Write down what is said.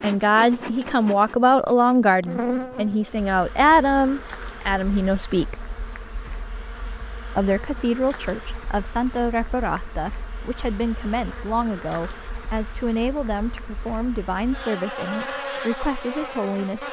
And God, he come walk about along garden, and he sing out, Adam, Adam he no speak. Of their cathedral church of Santa Reparata, which had been commenced long ago, as to enable them to perform divine service in it, requested His Holiness